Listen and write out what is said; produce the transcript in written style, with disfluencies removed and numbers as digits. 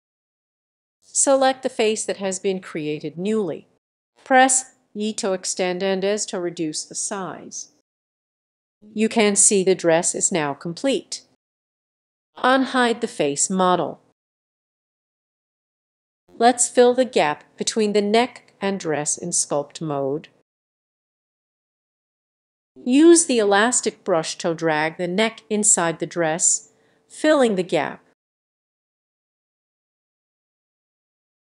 Select the face that has been created newly. Press Y to extend and S to reduce the size. You can see the dress is now complete. Unhide the face model. Let's fill the gap between the neck and dress in Sculpt mode. Use the elastic brush to drag the neck inside the dress, filling the gap.